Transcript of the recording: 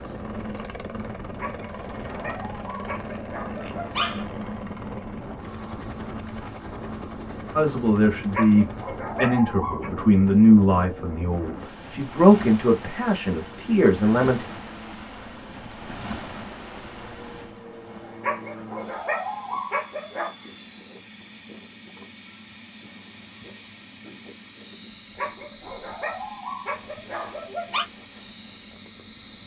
Possible there should be an interval between the new life and the old. She broke into a passion of tears and lamentation.